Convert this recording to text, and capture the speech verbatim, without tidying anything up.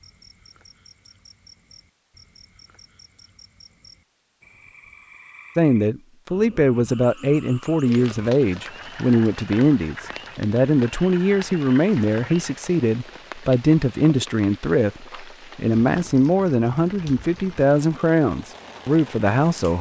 saying that Felipe was about eight and forty years of age when he went to the Indies, and that in the twenty years he remained there, he succeeded, by dint of industry and thrift, in amassing more than one hundred fifty thousand crowns, root for the household.